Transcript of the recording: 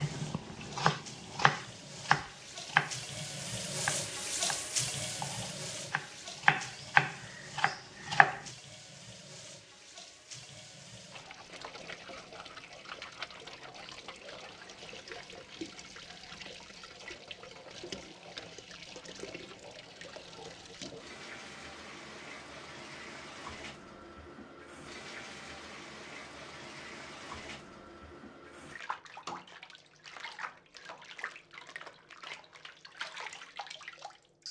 (no speech)